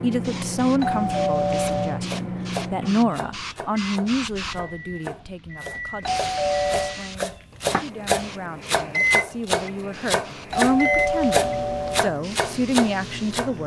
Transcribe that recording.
Edith looked so uncomfortable with this suggestion that Nora, on whom usually fell the duty of taking up the cudgel, exclaimed, "Sit you down on the ground for a minute to see whether you were hurt or only pretending." So, suiting the action to the word,